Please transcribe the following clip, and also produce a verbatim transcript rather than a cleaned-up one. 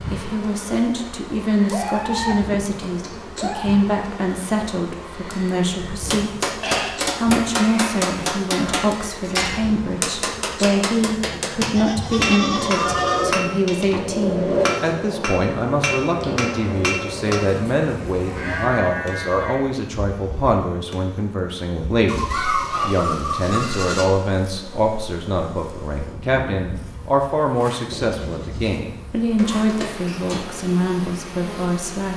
If he was sent to even the Scottish universities but came back unsettled for commercial pursuits, how much more so if he went to Oxford or Cambridge, where he could not be admitted till he was eighteen. At this point, I must reluctantly deviate to say that men of weight and high office are always a trifle ponderous when conversing with ladies. Young lieutenants, or at all events, officers not above the rank of captain, are far more successful at the game. Really enjoyed the free walks and rambles per Forest Rath.